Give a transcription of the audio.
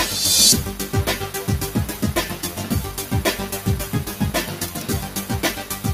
(no speech)